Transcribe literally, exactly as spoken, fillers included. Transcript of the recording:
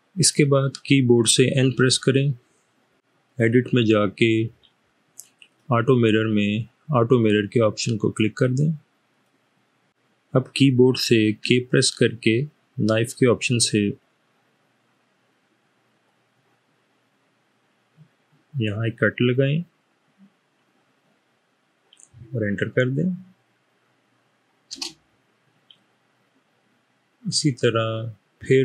इसके बाद कीबोर्ड से एन प्रेस करें। एडिट में जाके ऑटो मिरर में ऑटो मिरर के ऑप्शन को क्लिक कर दें। अब कीबोर्ड से के प्रेस करके नाइफ के ऑप्शन से यहाँ एक कट लगाएं और एंटर कर दें। इसी तरह फिर